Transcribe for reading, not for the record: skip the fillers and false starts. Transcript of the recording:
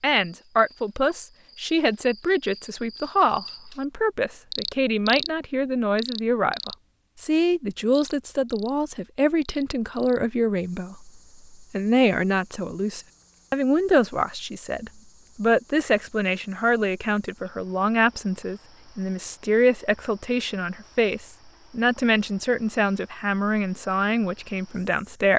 And, artful puss, she had set Bridget to sweep the hall, on purpose that Katy might not hear the noise of the arrival. "See, the jewels that stud the walls have every tint and color of your rainbow, and they are not so elusive." "Having windows washed," she said. But this explanation hardly accounted for her long absences and the mysterious exultation on her face, not to mention certain sounds of hammering and sawing which came from downstairs.